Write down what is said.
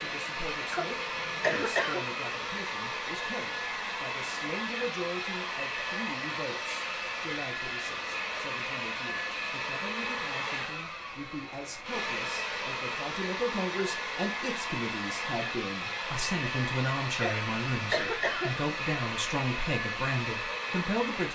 The supporting Smith, whose formal gratification was paid by the slender majority of 3 votes. July 26, 1788. The government of Washington would be as helpless as the Continental Congress and its committees had been. I sank into an armchair in my rooms and gulped down a strong peg of brandy. Compelled the British